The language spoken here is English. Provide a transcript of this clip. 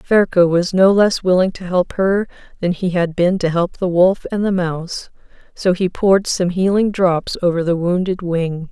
Ferko was no less willing to help her than he had been to help the wolf and the mouse, so he poured some healing drops over the wounded wing.